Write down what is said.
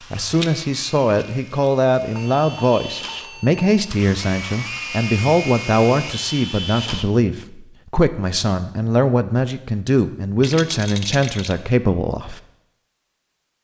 As soon as he saw it, he called out in a loud voice, "Make haste here, Sancho, and behold what thou art to see but not to believe. Quick, my son, and learn what magic can do, and wizards and enchanters are capable of."